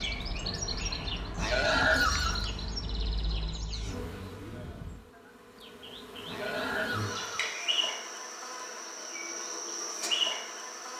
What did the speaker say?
(no speech)